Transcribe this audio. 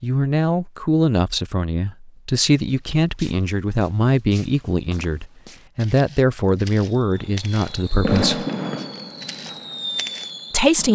You are now cool enough, Sophronia, to see that you can't be injured without my being equally injured, and that therefore the mere word is not to the purpose. Tasting